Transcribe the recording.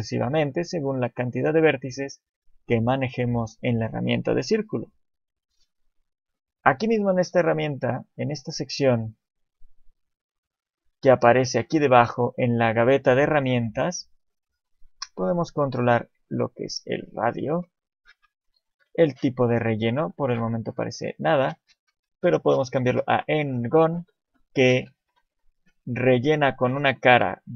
sucesivamente según la cantidad de vértices que manejemos en la herramienta de círculo. Aquí mismo en esta herramienta, en esta sección que aparece aquí debajo en la gaveta de herramientas, podemos controlar lo que es el radio, el tipo de relleno, por el momento parece nada, pero podemos cambiarlo a n-gon, que rellena con una cara